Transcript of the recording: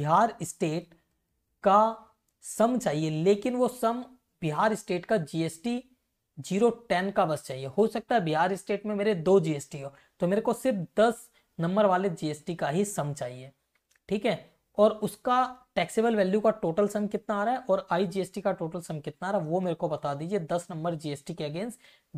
Bihar state का सम चाहिए, लेकिन वो सम बिहार स्टेट का GST 010 का बस चाहिए। हो सकता है बिहार स्टेट में मेरे 2 GST हो, तो मेरे को सिर्फ 10 नंबर वाले GST का ही सम चाहिए, ठीक है। और उसका टैक्सेबल वैल्यू का टोटल सम कितना आ रहा है और IGST का टोटल सम कितना आ रहा है वो मेरे को बता दीजिए। 10 नंबर GST के अगेंस्ट